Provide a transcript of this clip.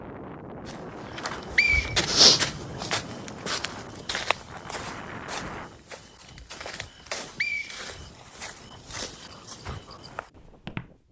(no speech)